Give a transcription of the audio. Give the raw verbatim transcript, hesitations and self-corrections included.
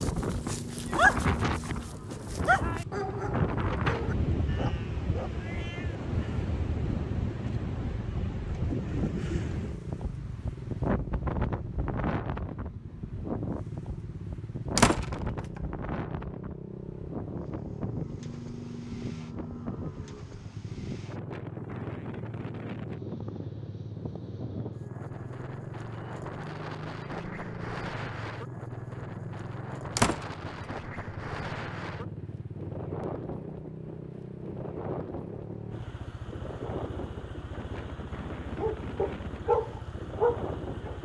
(no speech)